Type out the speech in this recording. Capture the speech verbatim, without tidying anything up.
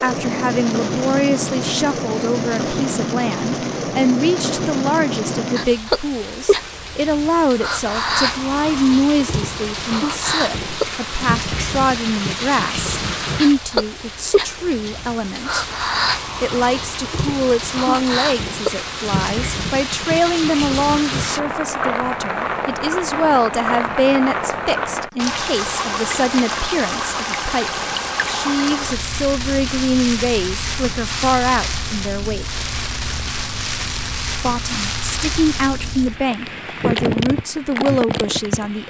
after having laboriously shuffled over a piece of land and reached the largest of the big pools, it allowed itself to glide noiselessly from its slip, a path trodden in the grass, into its true element. It likes to cool its long legs as it flies by trailing them along the surface of the water. It is as well to have bayonets fixed in case of the sudden appearance of a pike. Sheaves of silvery gleaming rays flicker far out in their wake. Bottom, sticking out from the bank, are the roots of the willow bushes on the